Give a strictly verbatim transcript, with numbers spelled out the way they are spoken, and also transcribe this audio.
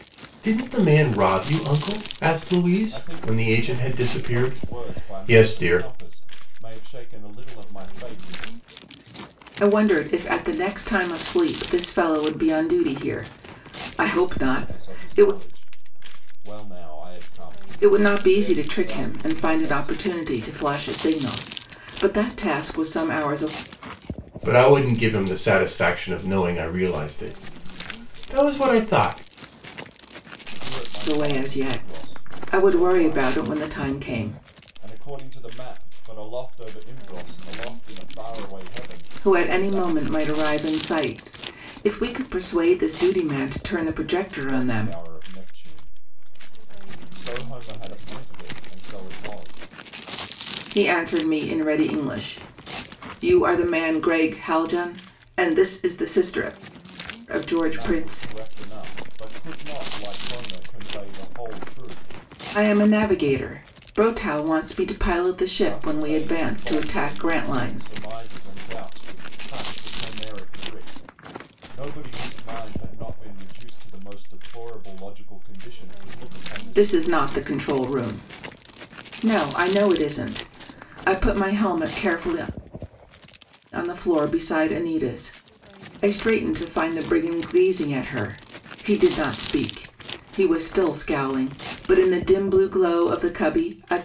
"Didn't the man rob you, Uncle?" asked Louise, when the agent had disappeared. "Yes, dear." I wondered if at the next time of sleep this fellow would be on duty here. I hoped not. It would, it would not be easy to trick him and find an opportunity to flash a signal. But that task was some hours of... But I wouldn't give him the satisfaction of knowing I realized it. That was what I thought. Away as yet. I would worry about it when the time came. And according to the map, but a loft over Imbros, a loft in a faraway heaven, who at any moment might arrive in sight. If we could persuade this duty man to turn the projector on them. So Homer had a point of it, and so it was. He answered me in ready English. "You are the man Greg Haljan, and this is the sister of George Prince." "I am a navigator. Brotow wants me to pilot the ship when we advance to attack Grantline." "This is not the control room." "No, I know it isn't." I put my helmet carefully on the floor beside Anita's. I straightened to find the brigand gazing at her. He did not speak. He was still scowling, but in the dim blue glow of the cubby, I